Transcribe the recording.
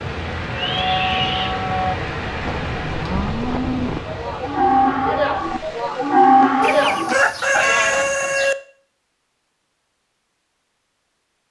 (no speech)